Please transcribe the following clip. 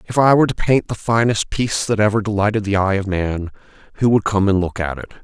If I were to paint the finest piece that ever delighted the eye of man, who would come and look at it?